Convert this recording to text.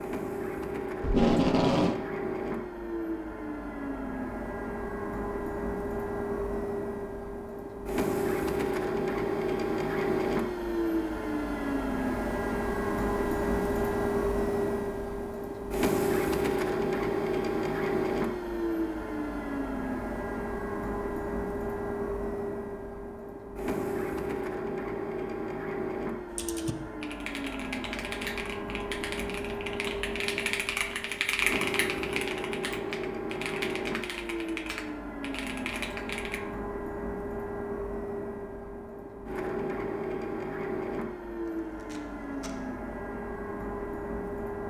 (no speech)